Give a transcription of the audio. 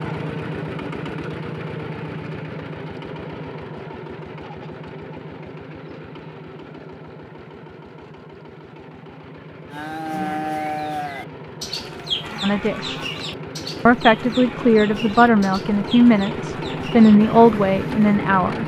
On a dish. More effectively cleared of the buttermilk in a few minutes than in the old way in an hour.